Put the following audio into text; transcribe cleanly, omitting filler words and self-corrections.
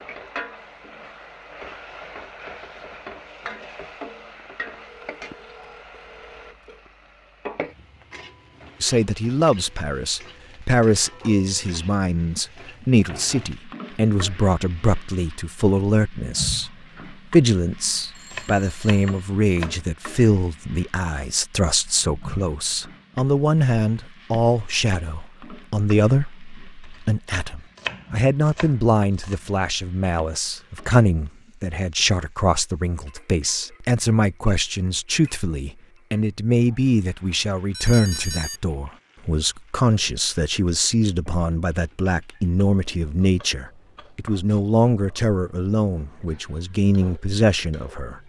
Say that he loves Paris. Paris is his mind's natal city, and was brought abruptly to full alertness, vigilance, by the flame of rage that filled the eyes thrust so close. On the one hand, all shadow. On the other, an atom. I had not been blind to the flash of malice, of cunning that had shot across the wrinkled face. Answer my questions truthfully, and it may be that we shall return to that door. Was conscious that she was seized upon by that black enormity of nature. It was no longer terror alone which was gaining possession of her.